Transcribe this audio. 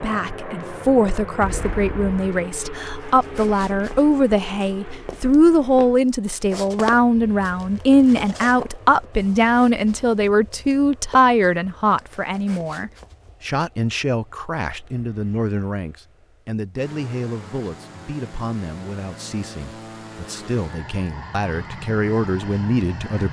Back and forth across the great room they raced, up the ladder, over the hay, through the hole into the stable, round and round, in and out, up and down, until they were too tired and hot for any more. Shot and shell crashed into the Northern ranks, and the deadly hail of bullets beat upon them without ceasing. But still they came, ladder to carry orders when needed to other